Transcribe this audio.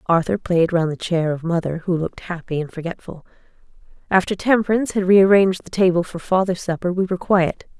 Arthur played round the chair of Mother, who looked happy and forgetful. After Temperance had rearranged the table for Father's supper, we were quiet,